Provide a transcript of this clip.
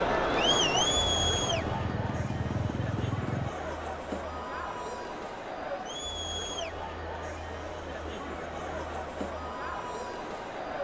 (no speech)